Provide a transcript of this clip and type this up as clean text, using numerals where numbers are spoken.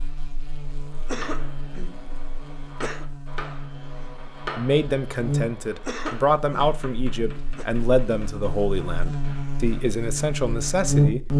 made them contented, brought them out from Egypt, and led them to the Holy Land. Is an essential necessity